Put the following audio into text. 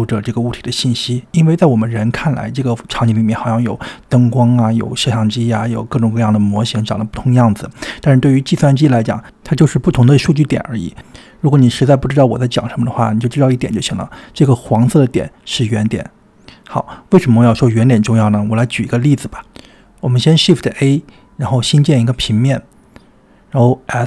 着这个物体的信息。因为在我们人看来，这个场景里面好像有灯光啊，有摄像机啊，有各种各样的模型长得不同样子，但是对于计算机来讲，它就是不同的数据点而已。如果你实在不知道我在讲什么的话，你就知道一点就行了，这个黄色的点是原点。好，为什么要说原点重要呢？我来举一个例子吧。我们先 Shift A， 然后新建一个平面，然后